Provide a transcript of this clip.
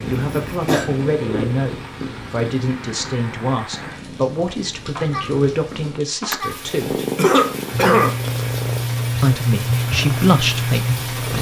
You have a brother already, I know, for I didn't disdain to ask. But what is to prevent your adopting a sister, too? In front of me, she blushed faintly.